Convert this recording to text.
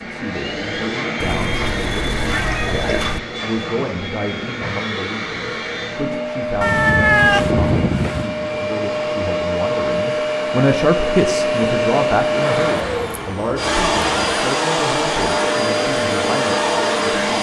was going to dive in among the leaves, which she found under which she had been wandering, when a sharp hiss made her draw back in a hurry. A large creature, circling the